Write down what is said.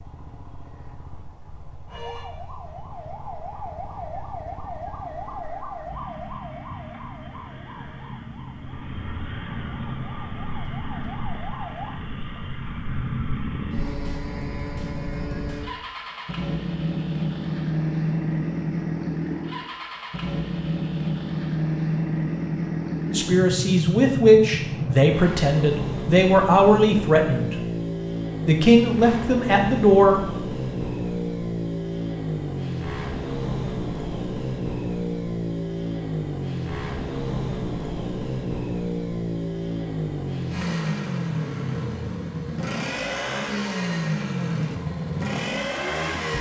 Conspiracies with which, they pretended, they were hourly threatened. The king left them at the door.